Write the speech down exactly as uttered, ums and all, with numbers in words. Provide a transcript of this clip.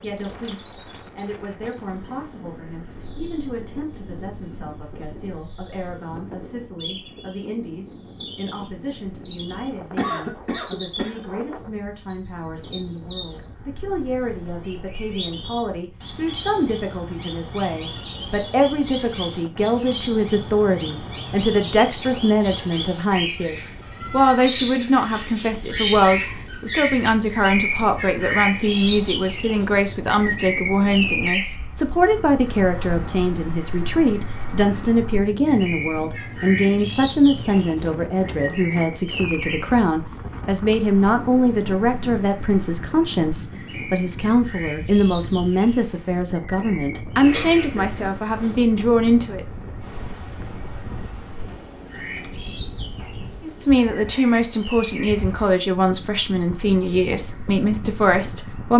Piedauque, and it was therefore impossible for him even to attempt to possess himself of Castile, of Aragon, of Sicily, of the Indies, in opposition to the united nations of the three greatest maritime powers in the world. Peculiarity of the Batavian polity threw some difficulties in his way, but every difficulty gelded to his authority and to the dexterous management of Heinsius. While though she would not have confessed it for worlds, the throbbing undercurrent of heartbreak that ran through the music was filling Grace with unmistakable homesickness. Supported by the character obtained in his retreat, Dunstan appeared again in the world, and gained such an ascendant over Edred, who had succeeded to the crown, as made him not only the director of that prince's conscience, but his counsellor in the most momentous affairs of government. I am ashamed of myself for having been drawn into it. It seems to me that the two most important years in college are one's freshman and senior years. Meet Mister Forrest. One